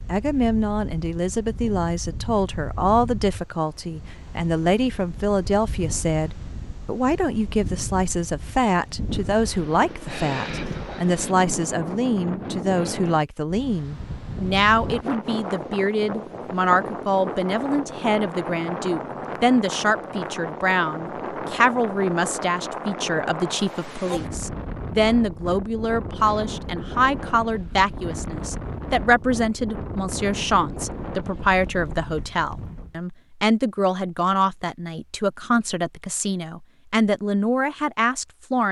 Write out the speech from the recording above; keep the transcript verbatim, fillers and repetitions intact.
Agamemnon and Elizabeth Eliza told her all the difficulty, and the lady from Philadelphia said, "But why don't you give the slices of fat to those who like the fat, and the slices of lean to those who like the lean?" Now it would be the bearded, monarchical, benevolent head of the Grand Duke, then the sharp-featured, brown, cavalry-mustached feature of the Chief of Police, then the globular, polished, and high-collared vacuousness that represented Monsieur Chance, the proprietor of the hotel. And the girl had gone off that night to a concert at the casino, and that Lenora had asked Florence